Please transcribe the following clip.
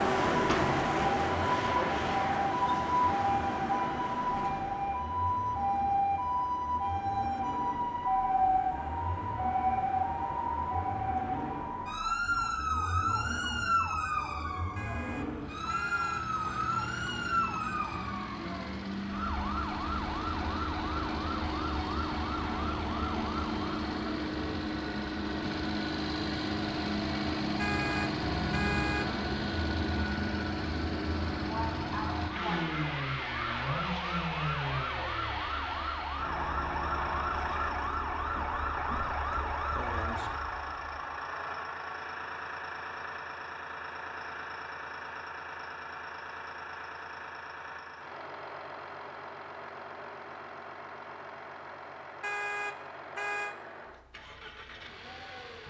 (no speech)